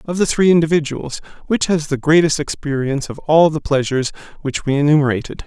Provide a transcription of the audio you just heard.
Of the 3 individuals, which has the greatest experience of all the pleasures which we enumerated?